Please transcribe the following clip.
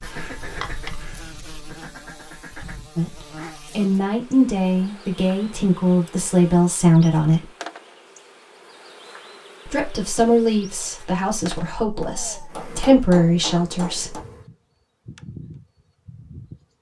And night and day, the gay tinkle of the sleigh bells sounded on it. Stripped of summer leaves, the houses were hopeless, temporary shelters.